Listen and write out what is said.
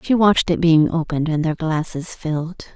She watched it being opened and their glasses filled.